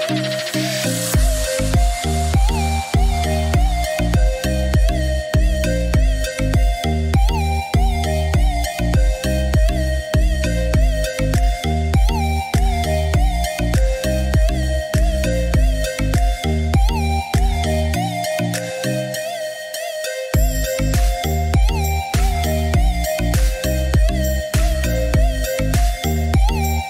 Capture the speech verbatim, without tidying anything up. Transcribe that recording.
(no speech)